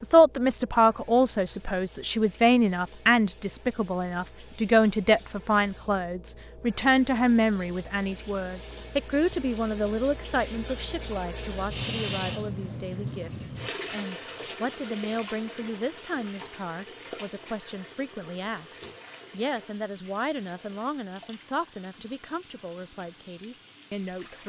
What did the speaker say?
The thought that Mr. Parker also supposed that she was vain enough and despicable enough to go into debt for fine clothes returned to her memory with Annie's words. It grew to be one of the little excitements of ship life to watch for the arrival of these daily gifts. And what did the mail bring for you this time, Miss Parr? Was a question frequently asked. Yes, and that is wide enough and long enough and soft enough to be comfortable, replied Katie. A note